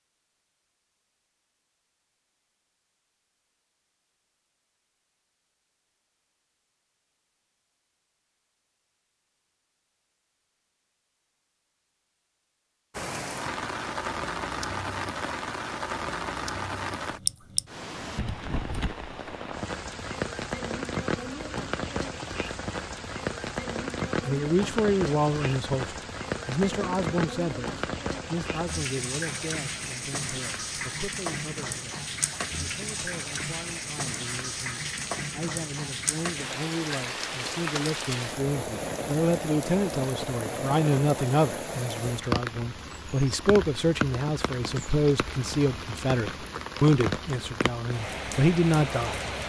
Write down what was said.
He reached for his revolver in his holster. As Mr. Osborn said this, Miss Osborn gave a little gasp and bent her head, but quickly recovered herself. She turned a pair of inquiring eyes in eyes that emitted flames of angry light and seemed to lift him and dream him. Better let the lieutenant tell the story, for I know nothing of it, answered Mr. Osborn. When he spoke of searching the house for a supposed concealed Confederate. Wounded, answered Calhoun, but he did not die.